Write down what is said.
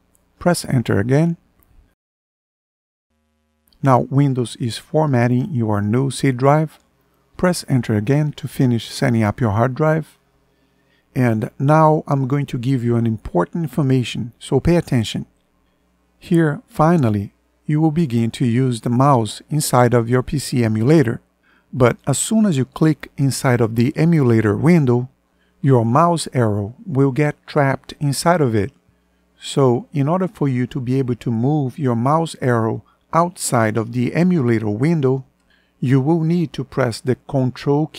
Press Enter again. Now Windows is formatting your new C drive. Press Enter again to finish setting up your hard drive. And now I'm going to give you an important information, so pay attention. Here, finally, you will begin to use the mouse inside of your PC emulator. But as soon as you click inside of the emulator window, your mouse arrow will get trapped inside of it. So in order for you to be able to move your mouse arrow outside of the emulator window, you will need to press the Ctrl